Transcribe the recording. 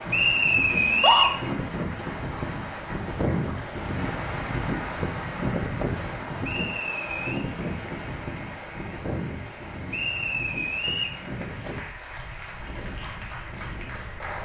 (no speech)